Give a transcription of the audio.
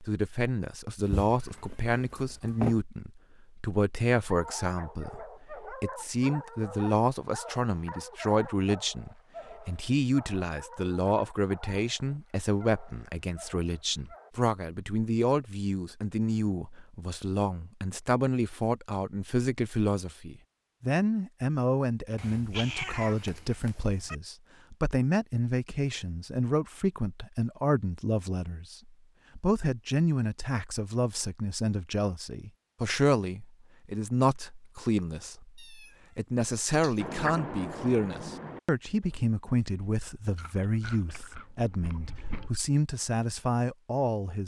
to the defenders of the laws of Copernicus and Newton, to Voltaire for example. It seemed that the laws of astronomy destroyed religion, and he utilized the law of gravitation as a weapon against religion. The struggle between the old views and the new was long and stubbornly fought out in physical philosophy. Then M.O. and Edmund went to college at different places, but they met in vacations and wrote frequent and ardent love letters. Both had genuine attacks of lovesickness and of jealousy. For surely, it is not cleanness. It necessarily can't be clearness. He became acquainted with the very youth, Edmund, who seemed to satisfy all his